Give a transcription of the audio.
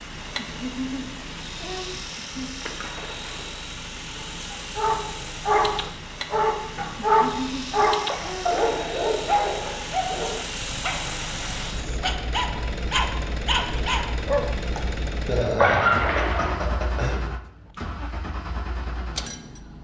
(no speech)